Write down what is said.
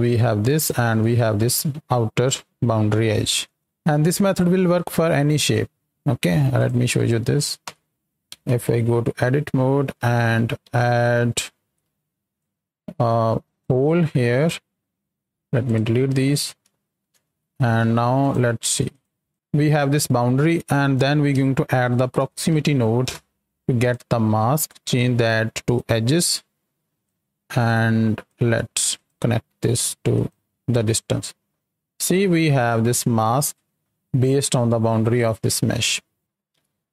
we have this and we have this outer boundary edge, and this method will work for any shape. Okay, let me show you this. If I go to edit mode and add a hole here, let me delete these, and now let's see, we have this boundary, and then we're going to add the proximity node to get the mask, change that to edges, and let's connect this to the distance. See, we have this mask based on the boundary of this mesh.